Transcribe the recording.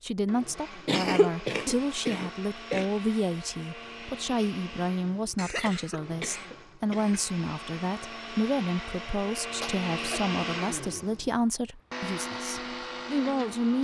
She did not stop, however, till she had lit all the 80, but Shahi Ibrahim was not conscious of this, and when soon after that Noureddin proposed to have some other lustres lit, he answered, "Useless. Leave all to me."